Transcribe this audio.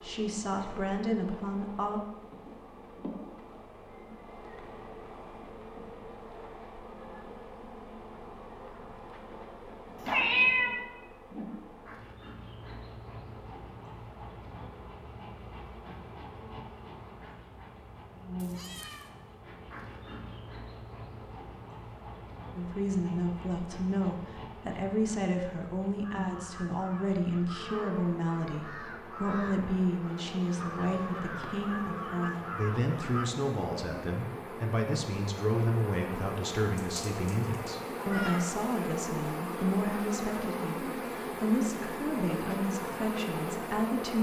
She sought Brandon upon all. With reason enough left to know that every sight of her only adds to an already incurable malady. What will it be when she is the wife of the king of Hurley? They then threw snowballs at them, and by this means drove them away without disturbing the sleeping Indians. When I saw this man, the more I respected him, and this curbing of his affections added to